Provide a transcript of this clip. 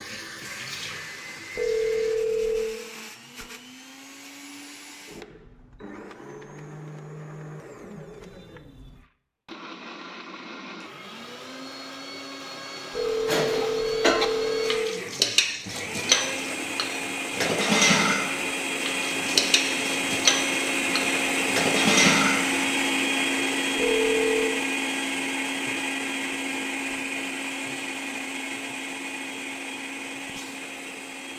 (no speech)